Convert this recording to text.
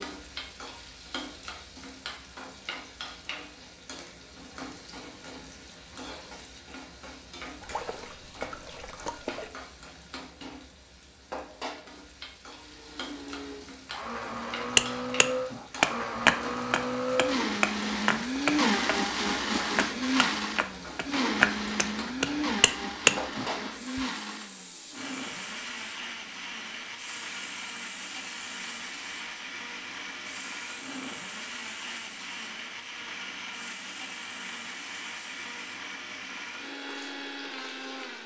(no speech)